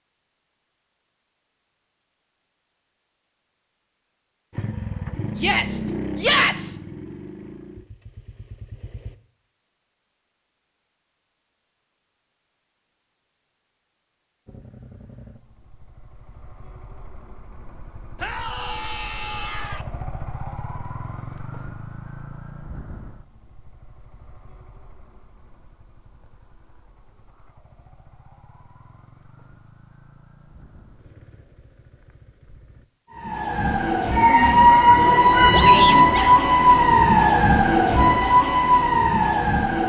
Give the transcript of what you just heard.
Yes! Yes!